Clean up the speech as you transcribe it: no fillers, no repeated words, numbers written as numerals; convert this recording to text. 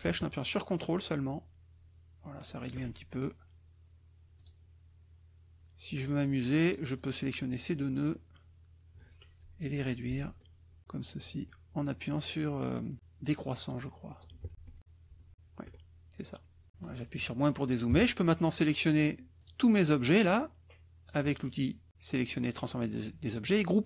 Flèche, on appuie sur CTRL seulement. Voilà, ça réduit un petit peu. Si je veux m'amuser, je peux sélectionner ces deux nœuds et les réduire comme ceci en appuyant sur décroissant, je crois. Oui, c'est ça. Voilà, j'appuie sur moins pour dézoomer. Je peux maintenant sélectionner tous mes objets là avec l'outil sélectionner, transformer des objets et grouper.